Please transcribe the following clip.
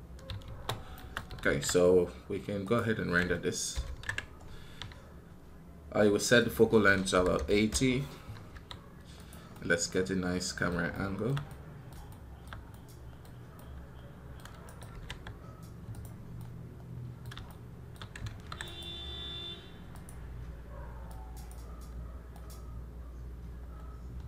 Okay, so we can go ahead and render this. I will set the focal length to about 80. Let's get a nice camera angle.